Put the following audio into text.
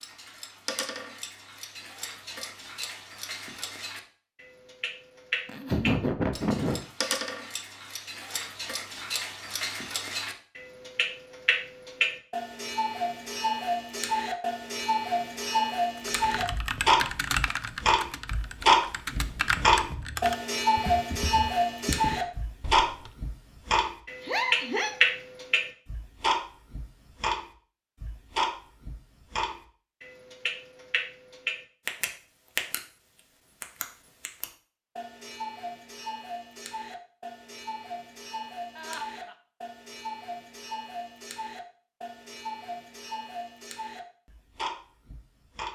(no speech)